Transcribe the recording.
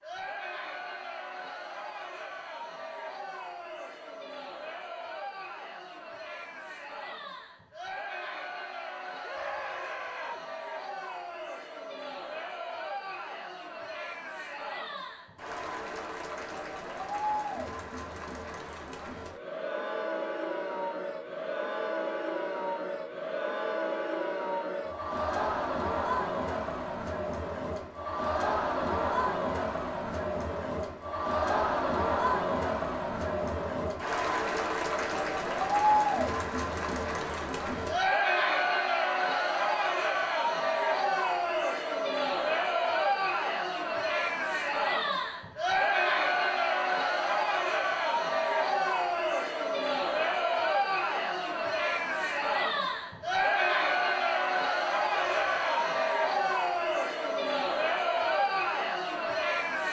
(no speech)